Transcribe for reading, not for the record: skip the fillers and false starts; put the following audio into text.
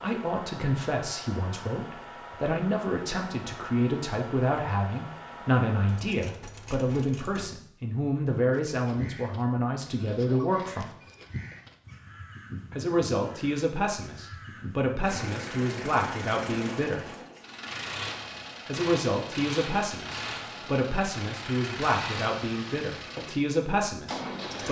"I ought to confess," he once wrote, "that I never attempted to create a type without having, not an idea, but a living person in whom the various elements were harmonized together to work from." As a result, he is a pessimist, but a pessimist who is black without being bitter. As a result, he is a pessimist, but a pessimist who is black without being bitter. He is a pessimist, but